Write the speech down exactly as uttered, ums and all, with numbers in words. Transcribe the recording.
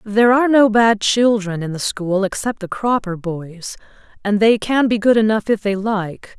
There are no bad children in the school except the Cropper boys, and they can be good enough if they like.